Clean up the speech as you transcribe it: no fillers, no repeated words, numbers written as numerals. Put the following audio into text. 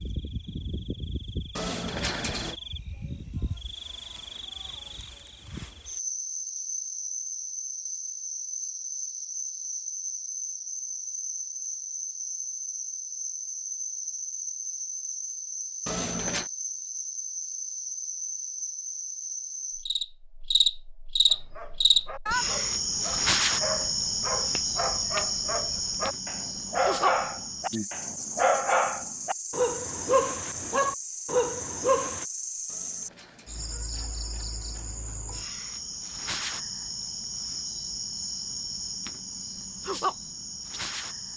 (no speech)